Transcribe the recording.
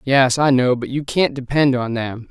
Yes, I know, but you can't depend on them.